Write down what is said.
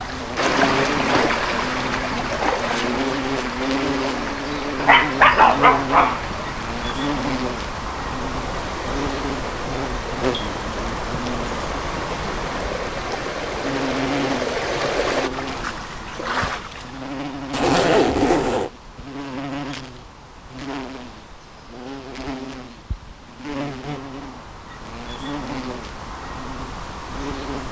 (no speech)